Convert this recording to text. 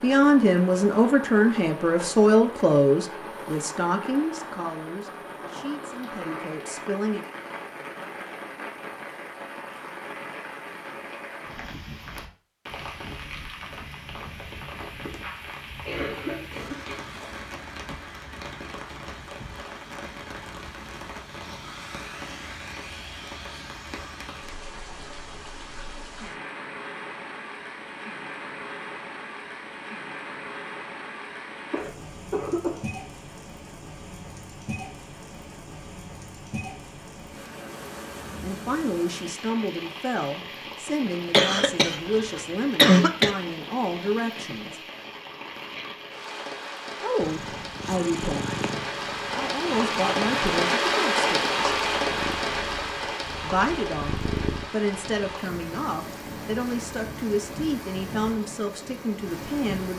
Beyond him was an overturned hamper of soiled clothes, with stockings, collars, sheets, and petticoats spilling out. Finally, she stumbled and fell, sending the glasses of delicious lemonade flying in all directions. "Oh," I replied, "I almost bought my pillows at the drugstore." Bite it off, but instead of coming off, it only stuck to his teeth, and he found himself sticking to the pan with